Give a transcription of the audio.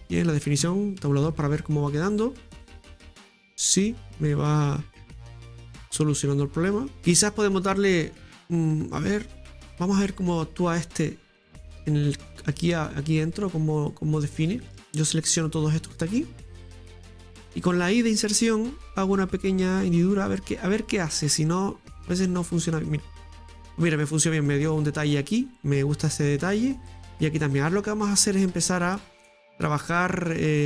Y en la definición, tabulador para ver cómo va quedando. Sí, me va solucionando el problema. Quizás podemos darle, a ver, vamos a ver cómo actúa este en aquí dentro, cómo define. Yo selecciono todo esto que está aquí. Y con la I de inserción hago una pequeña hendidura a ver qué hace. Si no, a veces no funciona bien. Mira, me funciona bien, me dio un detalle aquí. Me gusta ese detalle. Y aquí también. Ahora lo que vamos a hacer es empezar a trabajar